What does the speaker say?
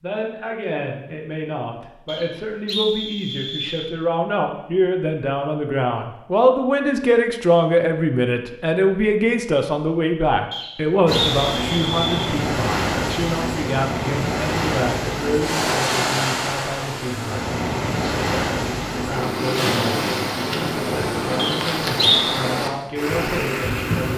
Then again, it may not, but it certainly will be easier to shift it around up here than down on the ground. Well, the wind is getting stronger every minute, and it will be against us on the way back. It was about 200 feet high. Chinook began to gain any rapid.